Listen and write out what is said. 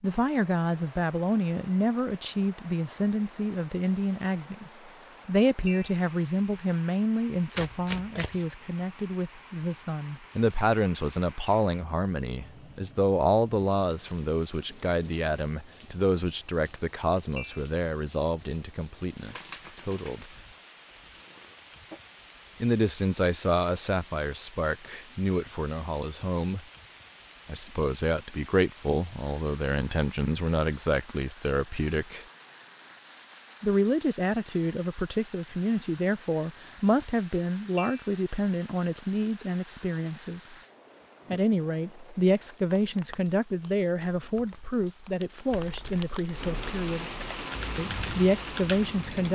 The fire gods of Babylonia never achieved the ascendancy of the Indian Agni; they appear to have resembled him mainly in so far as he was connected with the sun. In the patterns was an appalling harmony, as though all the laws from those which guide the atom to those which direct the cosmos were there resolved into completeness, totaled. In the distance I saw a sapphire spark, knew it for Norhala's home. I suppose they ought to be grateful, although their intentions were not exactly therapeutic. The religious attitude of a particular community, therefore, must have been largely dependent on its needs and experiences. At any rate, the excavations conducted there have afforded proof that it flourished in the prehistoric period.